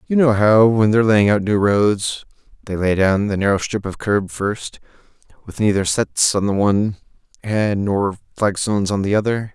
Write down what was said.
You know how, when they're laying out new roads, they lay down the narrow strip of curb first, with neither sets on the one hand nor flagstones on the other?